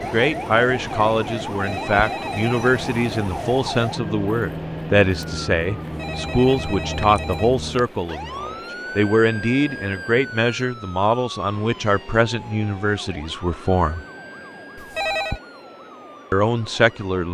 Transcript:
Great Irish colleges were in fact universities in the full sense of the word. That is to say, schools which taught the whole circle of knowledge. They were indeed, in a great measure, the models on which our present universities were formed. Their own secular